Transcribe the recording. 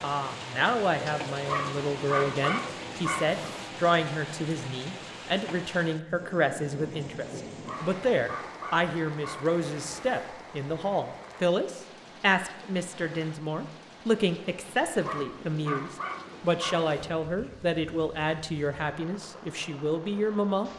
"Ah, now I have my own little girl again," he said, drawing her to his knee and returning her caresses with interest. "But there, I hear Miss Rose's step in the hall. Phyllis?" asked Mr. Dinsmore, looking excessively amused. "But shall I tell her that it will add to your happiness if she will be your mamma?"